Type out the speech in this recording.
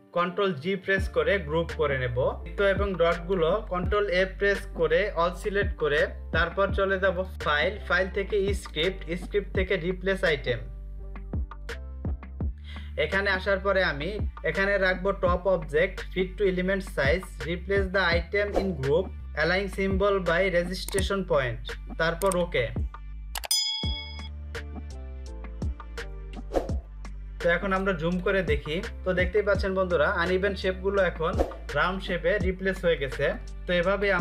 Ctrl G press করে group করে নেব বৃত্ত এবং ডটগুলো Ctrl A প্রেস করে অল সিলেক্ট করে তারপর চলে যাব ফাইল থেকে স্ক্রিপ্ট থেকে রিপ্লেস আইটেম এখানে আসার পরে আমি এখানে রাখবো top object fit two element size replace the item in group align symbol by registration point তারপর ওকে তো এখন আমরা জুম করে দেখি তো দেখতেই পাচ্ছেন বন্ধুরা আনইভেন শেপগুলো এখন রাউন্ড শেপে রিপ্লেস হয়ে গেছে তো এভাবে